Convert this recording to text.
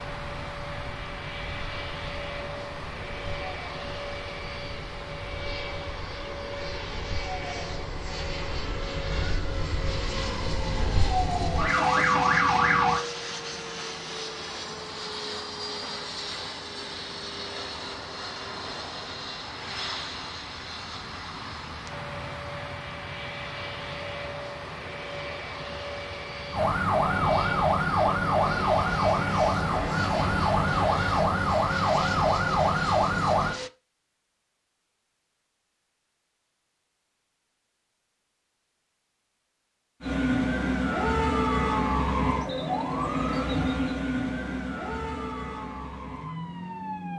(no speech)